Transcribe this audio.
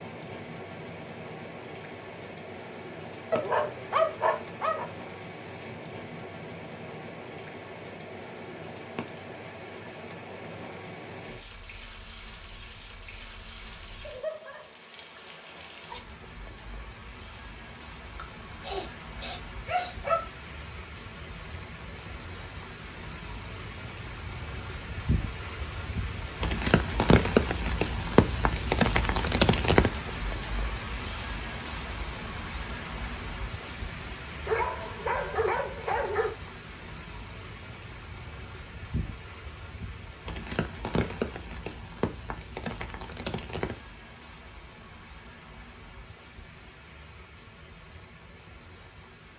(no speech)